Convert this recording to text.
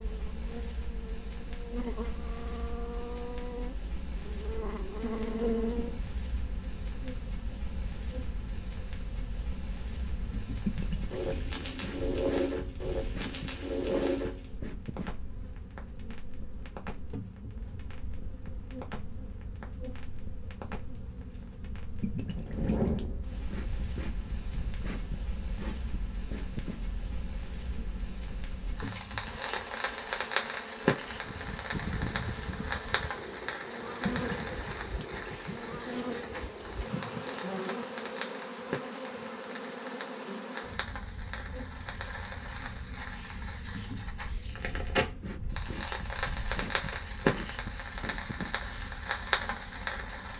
(no speech)